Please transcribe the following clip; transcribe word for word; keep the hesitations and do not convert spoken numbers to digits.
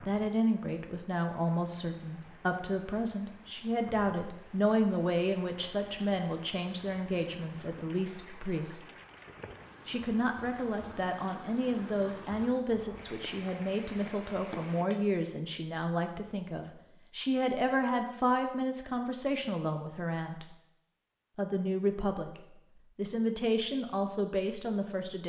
That at any rate was now almost certain. Up to the present, she had doubted, knowing the way in which such men will change their engagements at the least caprice. She could not recollect that on any of those annual visits which she had made to Mistletoe for more years than she now liked to think of, she had ever had five minutes' conversation alone with her aunt. Of the New Republic. This invitation, also based on the first edition